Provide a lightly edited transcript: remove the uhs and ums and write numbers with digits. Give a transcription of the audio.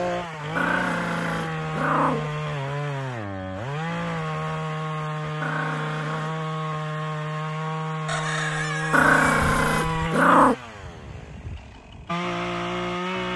(no speech)